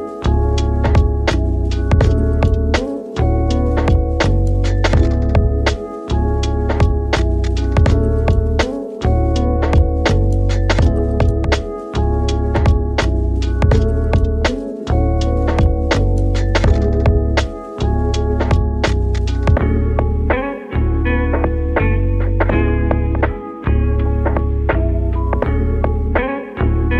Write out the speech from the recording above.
(no speech)